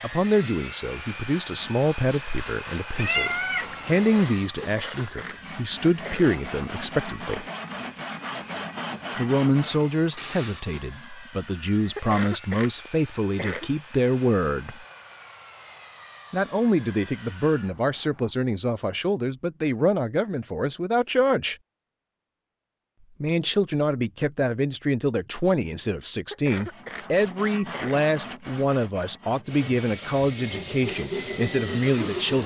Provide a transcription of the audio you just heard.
Upon their doing so, he produced a small pad of paper and a pencil. Handing these to Ashton-Kirk, he stood peering at them expectantly. The Roman soldiers hesitated, but the Jews promised most faithfully to keep their word. Not only do they take the burden of our surplus earnings off our shoulders, but they run our government for us without charge. Man, children ought to be kept out of industry until they're 20 instead of 16. Every last one of us ought to be given a college education instead of merely the children